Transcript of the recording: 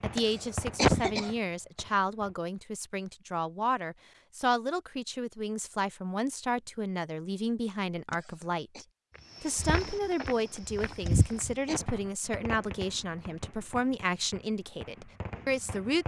At the age of 6 or 7 years, a child, while going to a spring to draw water, saw a little creature with wings fly from one star to another, leaving behind an arc of light. To stump another boy to do a thing is considered as putting a certain obligation on him to perform the action indicated. It's the root